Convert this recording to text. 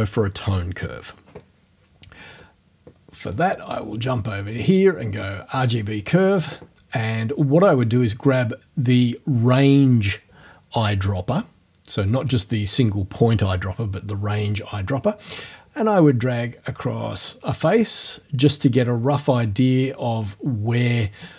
for a tone curve. For that, I will jump over here and go RGB curve. And what I would do is grab the range eyedropper. So not just the single point eyedropper, but the range eyedropper. And I would drag across a face just to get a rough idea of where